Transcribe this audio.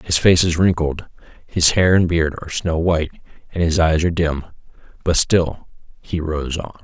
His face is wrinkled, his hair and beard are snow white, and his eyes are dim, but still he rose on.